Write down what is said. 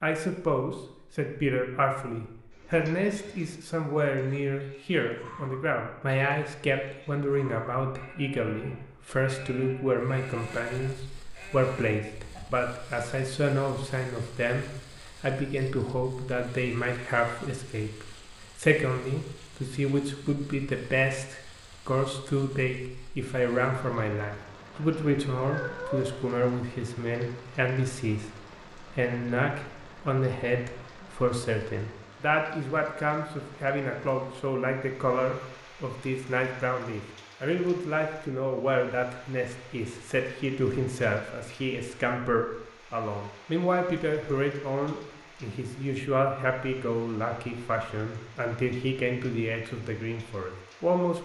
"I suppose," said Peter artfully, "her nest is somewhere near here on the ground." My eyes kept wandering about eagerly, first to look where my companions were placed, but as I saw no sign of them, I began to hope that they might have escaped. Secondly, to see which would be the best course to take if I ran for my life. He would return to the schooner with his men and be seized, and knock on the head for certain. That is what comes of having a cloak so like the color of this nice brown leaf. "I really would like to know where that nest is," said he to himself as he scampered along. Meanwhile, Peter hurried on in his usual happy-go-lucky fashion until he came to the edge of the green forest. Almost